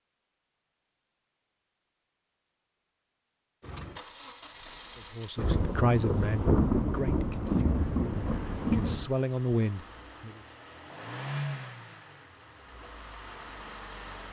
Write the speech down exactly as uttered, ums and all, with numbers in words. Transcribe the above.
The horses, cries of men, great confused rumour, came swelling on the wind.